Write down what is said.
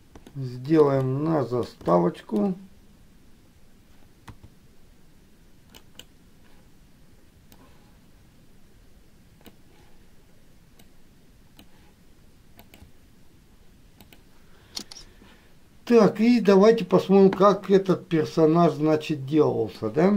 Сделаем на заставочку. Так, и давайте посмотрим, как этот персонаж, значит, делался, да?